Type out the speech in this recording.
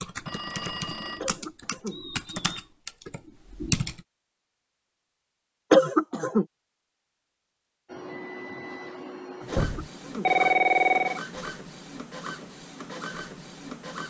(no speech)